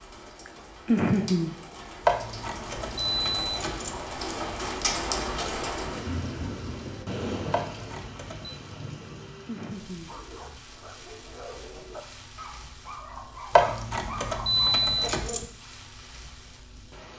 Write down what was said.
(no speech)